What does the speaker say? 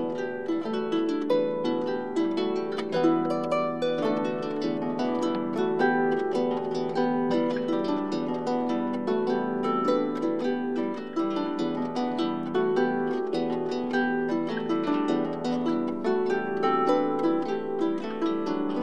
(no speech)